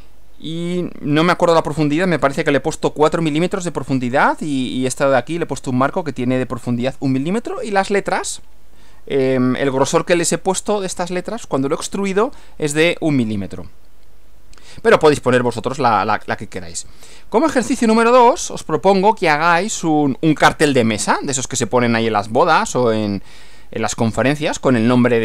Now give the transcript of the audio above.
Y no me acuerdo la profundidad, me parece que le he puesto 4 milímetros de profundidad. Y esta de aquí le he puesto un marco que tiene de profundidad 1 milímetro. Y las letras, el grosor que les he puesto de estas letras, cuando lo he extruido, es de 1 milímetro. Pero podéis poner vosotros la que queráis. Como ejercicio número 2, os propongo que hagáis un cartel de mesa, de esos que se ponen ahí en las bodas o en las conferencias, con el nombre